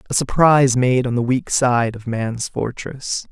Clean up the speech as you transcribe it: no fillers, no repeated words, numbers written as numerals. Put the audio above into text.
a surprise made on the weak side of man's fortress.